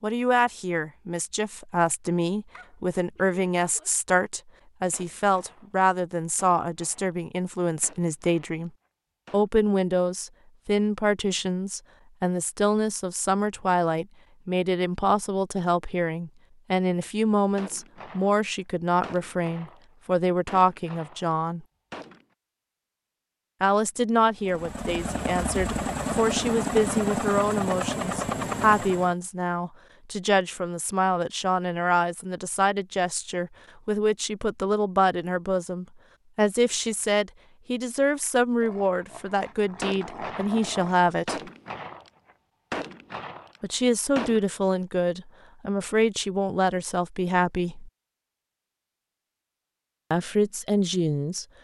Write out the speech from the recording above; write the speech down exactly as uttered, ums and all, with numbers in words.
"What are you at here, mischief?" asked Demi, with an Irving-esque start, as he felt rather than saw a disturbing influence in his daydream. Open windows, thin partitions, and the stillness of summer twilight made it impossible to help hearing, and in a few moments more she could not refrain, for they were talking of John. Alice did not hear what Daisy answered, for she was busy with her own emotions, happy ones now, to judge from the smile that shone in her eyes and the decided gesture with which she put the little bud in her bosom, as if she said, "He deserves some reward for that good deed, and he shall have it. But she is so dutiful and good, I'm afraid she won't let herself be happy." Fritz and Junes